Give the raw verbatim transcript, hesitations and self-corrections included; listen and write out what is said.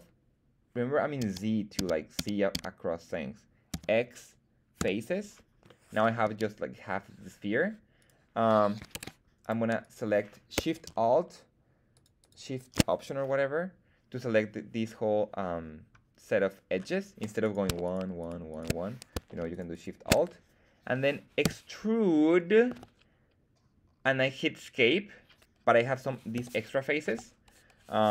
remember I'm in Z to like see across things. X faces. Now I have just like half of the sphere. Um, I'm gonna select Shift Alt, Shift Option or whatever to select th this whole um, set of edges instead of going one, one, one, one. You know, you can do Shift Alt and then extrude, and I hit escape, but I have some these extra faces.